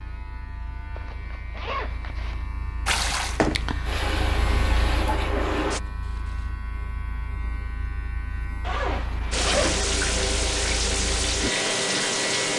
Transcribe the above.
(no speech)